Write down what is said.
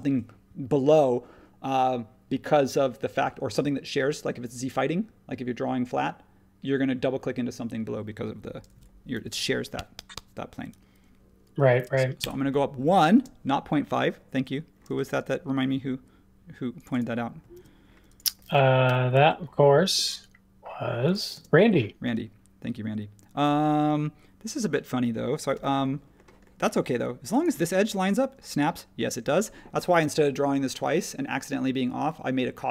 something below because of the fact, or something that shares, like if it's Z fighting, like if you're drawing flat, you're going to double click into something below because of it shares that plane. Right. So I'm going to go up 1, not 0.5. Thank you. Who was that? Remind me who pointed that out. That, of course, was Randy. Thank you, Randy. This is a bit funny though. So that's okay though. As long as this edge lines up, snaps. Yes, it does. That's why instead of drawing this twice and accidentally being off, I made a